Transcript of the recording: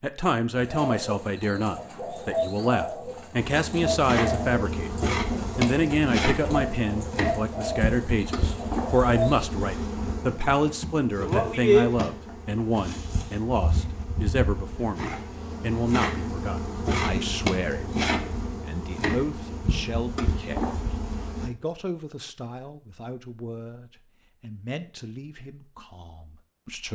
At times I tell myself I dare not, that you will laugh, and cast me aside as a fabricator, and then again I pick up my pen and collect the scattered pages, for I must write it. The pallid splendor of that thing I loved, and won, and lost, is ever before me, and will not be forgotten. I swear it, and the oath shall be kept. I got over the stile without a word, and meant to leave him calm.